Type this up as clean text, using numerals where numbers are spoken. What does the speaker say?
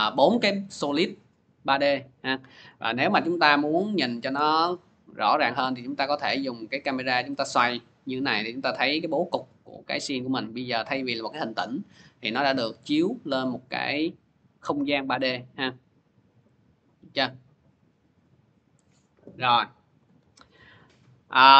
4 cái solid 3D ha. Và nếu mà chúng ta muốn nhìn cho nó rõ ràng hơn thì chúng ta có thể dùng cái camera, chúng ta xoay như thế này để chúng ta thấy cái bố cục của cái scene của mình. Bây giờ thay vì là một cái hình tĩnh thì nó đã được chiếu lên một cái không gian 3D ha. Được chưa? Rồi.